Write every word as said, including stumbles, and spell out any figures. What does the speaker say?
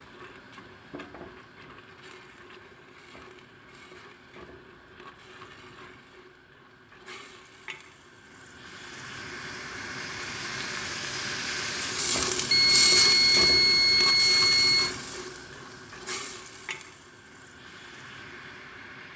(no speech)